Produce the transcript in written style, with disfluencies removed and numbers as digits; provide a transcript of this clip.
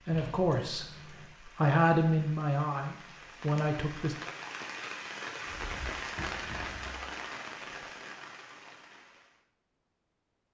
And of course I had him in my eye when I took this.